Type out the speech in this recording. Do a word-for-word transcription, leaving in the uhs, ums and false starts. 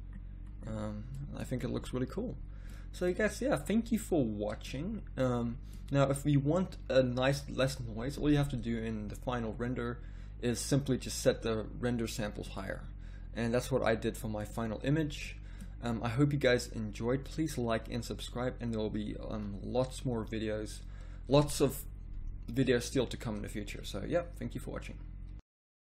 Um, I think it looks really cool. So guys, yeah, thank you for watching. Um, now, if you want a nice less noise, all you have to do in the final render is simply just set the render samples higher. And that's what I did for my final image. Um, I hope you guys enjoyed. Please like and subscribe, and there will be um, lots more videos, lots of videos still to come in the future. So yeah, thank you for watching.